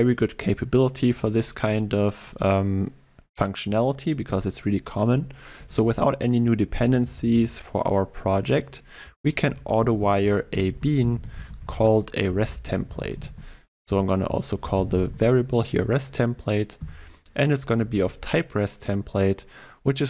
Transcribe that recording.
very good capability for this kind of functionality because it's really common. So without any new dependencies for our project, we can auto-wire a bean called a REST template. So I'm going to also call the variable here REST template, and it's going to be of type REST template, which is